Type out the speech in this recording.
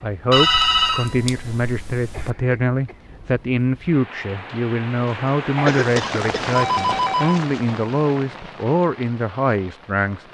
I hope, continued the magistrate paternally, that in future you will know how to moderate your excitement only in the lowest or in the highest ranks